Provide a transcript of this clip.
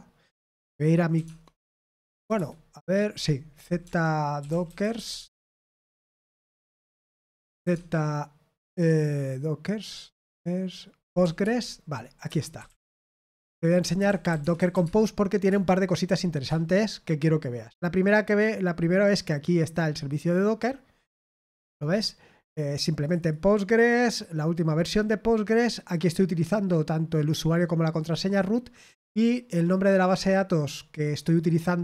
Voy a ir a mi... Bueno, a ver, sí, zdockers. Dockers es Postgres. Vale, aquí está. Te voy a enseñar Cat Docker Compose porque tiene un par de cositas interesantes que quiero que veas. La primera es que aquí está el servicio de Docker. ¿Lo ves? Simplemente Postgres, la última versión de Postgres. Aquí estoy utilizando tanto el usuario como la contraseña root y el nombre de la base de datos que estoy utilizando